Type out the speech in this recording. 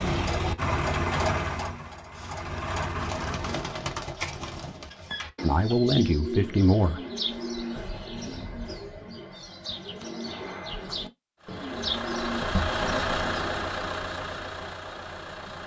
I will lend you 50 more.